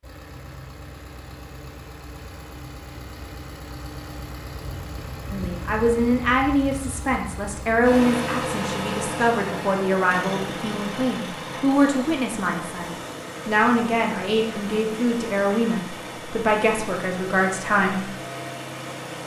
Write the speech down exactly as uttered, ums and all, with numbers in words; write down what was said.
I was in an agony of suspense lest Arowhena's absence should be discovered before the arrival of the king and queen, who were to witness my sight. Now and again I ate and gave food to Arowhena, but by guesswork as regards time.